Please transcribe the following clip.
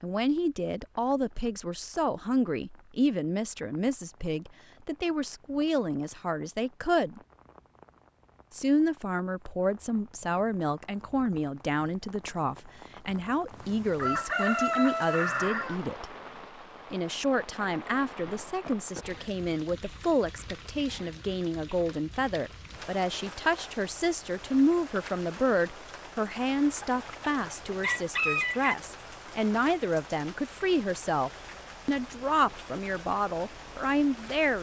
And when he did, all the pigs were so hungry, even Mr. and Mrs. Pig, that they were squealing as hard as they could. Soon the farmer poured some sour milk and cornmeal down into the trough, and how eagerly Squinty and the others did eat it. In a short time after, the second sister came in with the full expectation of gaining a golden feather, but as she touched her sister to move her from the bird, her hand stuck fast to her sister's dress, and neither of them could free herself. "A drop from your bottle, for I am very